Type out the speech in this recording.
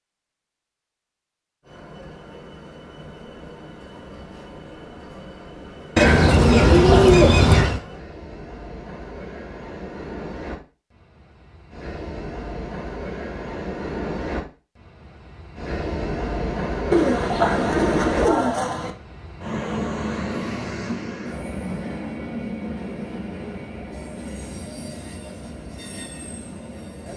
(no speech)